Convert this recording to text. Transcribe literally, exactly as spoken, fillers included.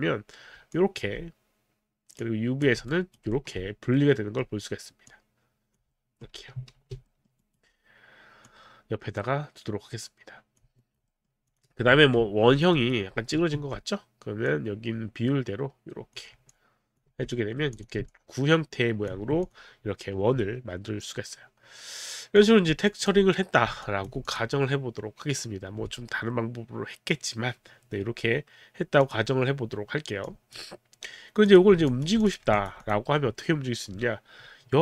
면 이렇게, 그리고 유브이에서는 이렇게 분리가 되는 걸 볼 수가 있습니다. 이렇게요. 옆에다가 두도록 하겠습니다. 그 다음에 뭐 원형이 약간 찌그러진 것 같죠? 그러면 여기는 비율대로 이렇게 해주게 되면 이렇게 구 형태의 모양으로 이렇게 원을 만들 수가 있어요. 이런 식으로 이제 텍스처링을 했다라고 가정을 해보도록 하겠습니다. 뭐 좀 다른 방법으로 했겠지만, 네, 이렇게 했다고 가정을 해보도록 할게요. 그럼 이제 이걸 이제 움직이고 싶다라고 하면 어떻게 움직일 수 있냐?